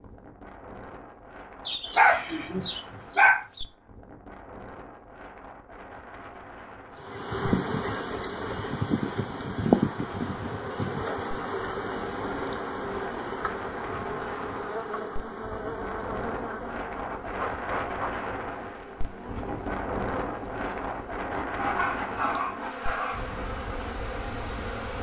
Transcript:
(no speech)